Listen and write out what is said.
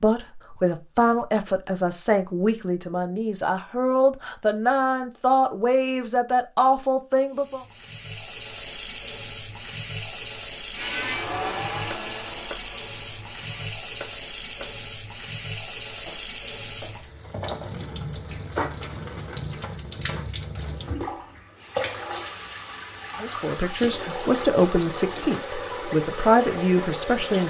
But with a final effort, as I sank weakly to my knees, I hurled the 9 thought waves at that awful thing before. Those 4 pictures was to open the 16th, with a private view for specially